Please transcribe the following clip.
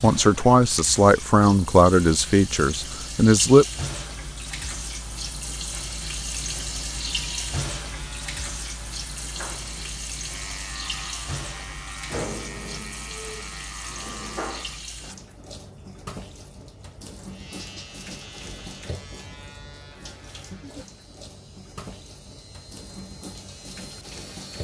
Once or twice a slight frown clouded his features, and his lip